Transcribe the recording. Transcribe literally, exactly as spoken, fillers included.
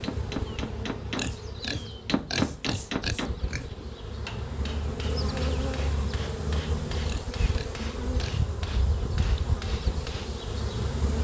(no speech)